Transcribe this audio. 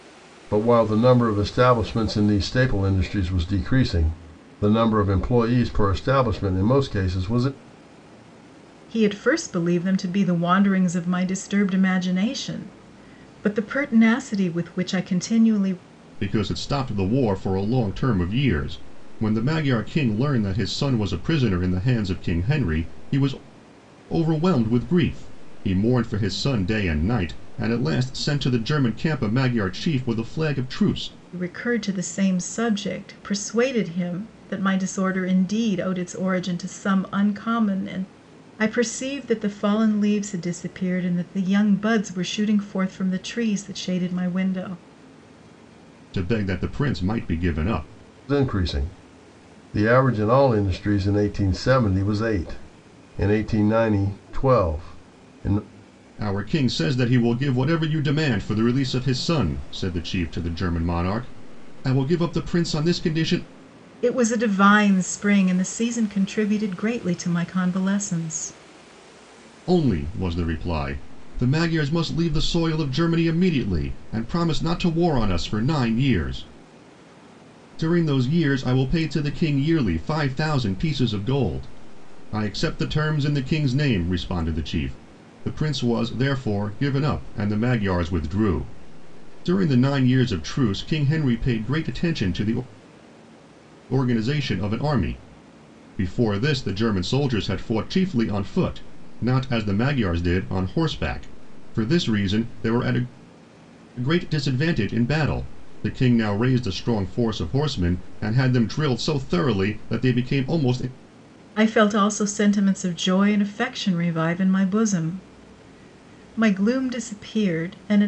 But while the number of establishments in these staple industries was decreasing, the number of employees per establishment in most cases was it. He at first believed them to be the wanderings of my disturbed imagination, but the pertinacity with which I continually... Because it stopped the war for a long term of years. When the Magyar king learned that his son was a prisoner in the hands of King Henry, he was overwhelmed with grief. He mourned for his son day and night, and at last sent to the German camp a Magyar chief with a flag of truce. Recurred to the same subject, persuaded him that my disorder indeed owed its origin to some uncommon, and I perceived that the fallen leaves had disappeared and that the young buds were shooting forth from the trees that shaded my window. To beg that the prince might be given up. Increasing. The average in all industries in 1870 was 8. In 1890, 12. Our king says that he will give whatever you demand for the release of his son, said the chief to the German monarch. I will give up the prince on this condition. It was a divine spring, and the season contributed greatly to my convalescence. Only, was the reply. The Magyars must leave the soil of Germany immediately, and promise not to war on us for 9 years. During those years I will pay to the king yearly 5,000 pieces of gold. I accept the terms in the king's name, responded the chief. The prince was, therefore, given up, and the Magyars withdrew. During the 9 years of truce, King Henry paid great attention to the organization of an army. Before this, the German soldiers had fought chiefly on foot, not as the Magyars did on horseback. For this reason, they were at a great disadvantage in battle. The king now raised a strong force of horsemen, and had them drilled so thoroughly that they became almost... I felt also sentiments of joy and affection revive in my bosom. My gloom disappeared, and